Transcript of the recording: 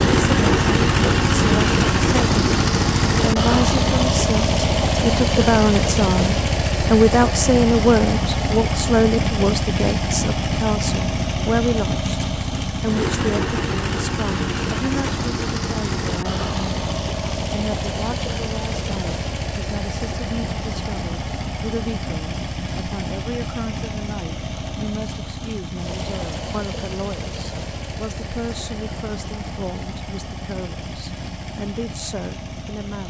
Then rising from the seat, he took the baronet's arm, and without saying a word, walked slowly towards the gates of the castle where we lodged, and which we have before described. I do not trouble to tell you where I landed, and that the watch of the last night has not assisted me to discover Ludovico. Upon every occurrence of the night you must excuse my reserve. One of the lawyers was the person who first informed Mr. Collins, and did so in a manner